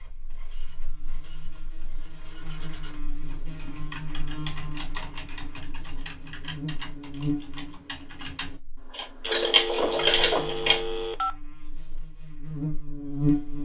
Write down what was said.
(no speech)